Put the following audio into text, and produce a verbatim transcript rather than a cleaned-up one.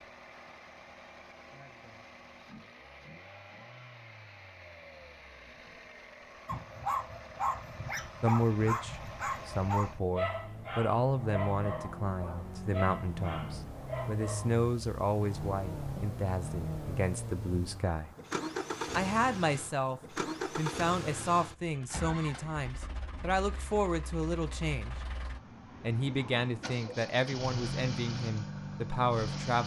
Some were rich, some were poor, but all of them wanted to climb to the mountaintops, where the snows are always white and dazzling against the blue sky. I had myself been found a soft thing so many times that I looked forward to a little change. And he began to think that everyone was envying him the power of traveling.